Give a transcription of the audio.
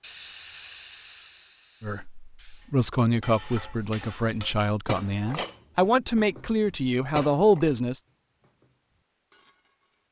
Raskolnikov whispered like a frightened child caught in the act. I want to make clear to you how the whole business...